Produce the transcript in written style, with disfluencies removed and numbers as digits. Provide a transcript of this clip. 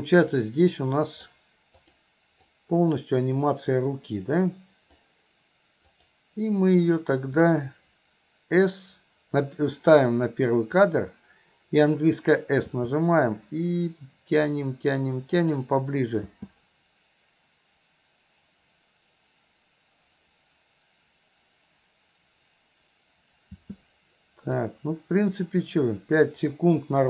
Получается, здесь у нас полностью анимация руки, да? И мы ее тогда S ставим на первый кадр и английское S нажимаем и тянем поближе. Так, ну в принципе что, 5 секунд нормально.